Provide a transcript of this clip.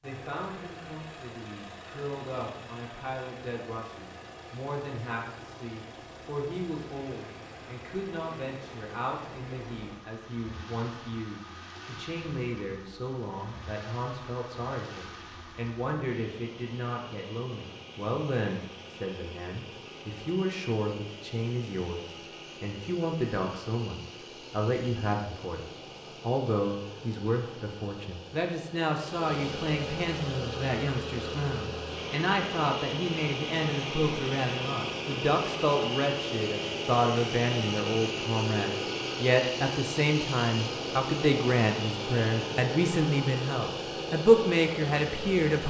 They found him comfortably curled up on a pile of dead rushes, more than half asleep, for he was old, and could not venture out in the heat as he once used. The chain lay there so long that Hans felt sorry for it, and wondered if it did not get lonely. "Well, then," said the man, "if you are sure that the chain is yours, and if you want the dog so much, I'll let you have him for it, although he's worth a fortune." "Let us now saw you playing pantomime to that youngster's clown, and I thought that he made the end of the poker rather large." The ducks felt wretched at the thought of abandoning their old comrade, yet at the same time how could they grant his prayer had recently been held. A bookmaker had appeared upon